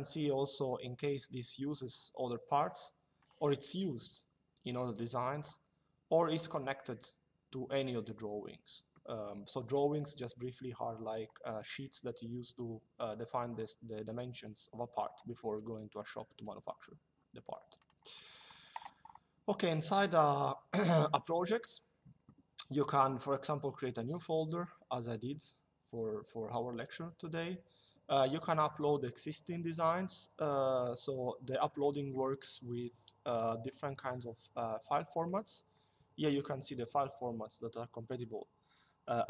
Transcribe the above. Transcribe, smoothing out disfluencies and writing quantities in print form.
see also in case this uses other parts, or it's used in other designs, or is connected to any of the drawings. So drawings, just briefly, are like sheets that you use to define the dimensions of a part before going to a shop to manufacture the part. Okay, inside a project, you can, for example, create a new folder, as I did for our lecture today. You can upload existing designs, so the uploading works with different kinds of file formats. Here you can see the file formats that are compatible